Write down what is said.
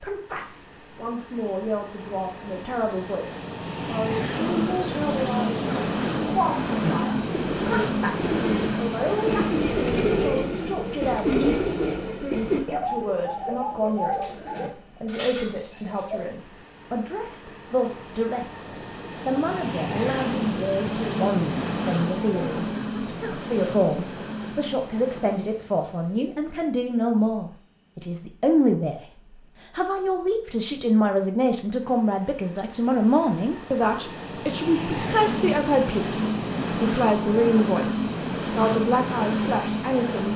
"Confess once more," yelled the dwarf in a terrible voice, while his beautiful curly eyes cast sparks of fire. "Confess, or by all that sword you shall choke to death." Prudence kept her word, and knocked on the oak, and he opened it and helped her in. Addressed thus directly, the manager allowed his gaze to wander from the ceiling. "Transfer your form. The shock has expended its force on you, and can do no more. It is the only way. Have I your leave to shoot in my resignation to Comrade Bickersdyke tomorrow morning?" "For that, it shall be precisely as I please," replied the ringing voice, while the black eyes flashed anything